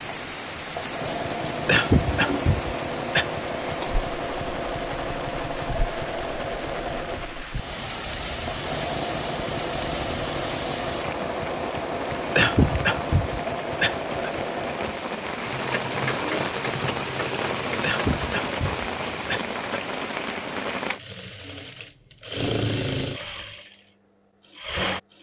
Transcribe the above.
(no speech)